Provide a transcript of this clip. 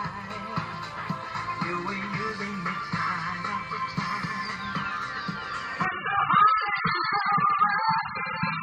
(no speech)